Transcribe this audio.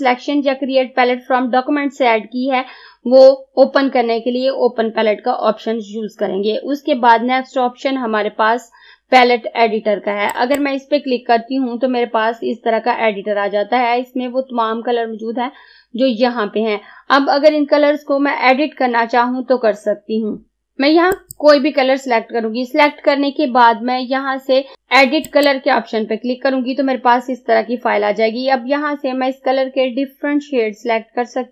Selection या create palette from document से add की है वो ओपन करने के लिए ओपन पैलेट का ऑप्शन यूज करेंगे। उसके बाद नेक्स्ट ऑप्शन हमारे पास पैलेट एडिटर का है। अगर मैं इस पे क्लिक करती हूँ तो मेरे पास इस तरह का एडिटर आ जाता है। इसमें वो तमाम कलर मौजूद है जो यहाँ पे हैं। अब अगर इन कलर्स को मैं एडिट करना चाहूँ तो कर सकती हूँ। मैं यहाँ कोई भी कलर सिलेक्ट करूंगी। सिलेक्ट करने के बाद मैं यहाँ से एडिट कलर के ऑप्शन पे क्लिक करूंगी तो मेरे पास इस तरह की फाइल आ जाएगी। अब यहाँ से मैं इस कलर के डिफरेंट शेड सिलेक्ट कर सकती